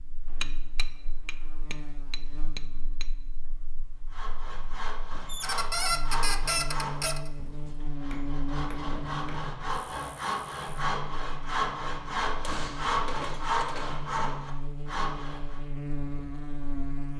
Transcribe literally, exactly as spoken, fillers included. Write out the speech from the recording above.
(no speech)